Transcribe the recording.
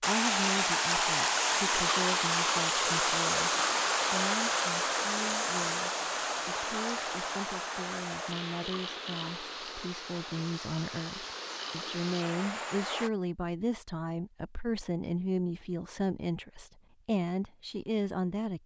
I have made the effort to preserve my self-control, and in 3 years have told the simple story of my mother's last peaceful days on earth. Germaine is surely by this time a person in whom you feel some interest, and she is on that account